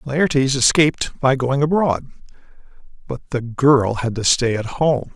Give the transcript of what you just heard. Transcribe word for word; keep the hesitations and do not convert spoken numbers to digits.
Laertes escaped by going abroad, but the girl had to stay at home.